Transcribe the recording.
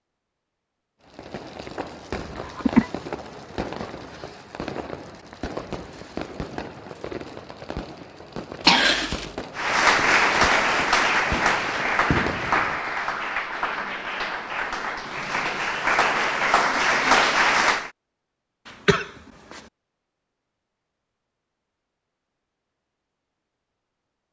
(no speech)